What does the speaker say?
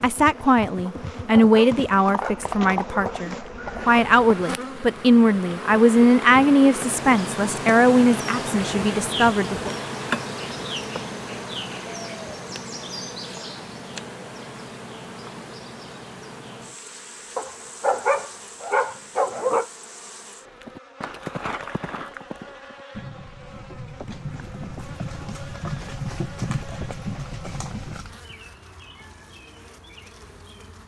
I sat quietly and awaited the hour fixed for my departure. Quiet outwardly, but inwardly, I was in an agony of suspense lest Arowena's absence should be discovered before.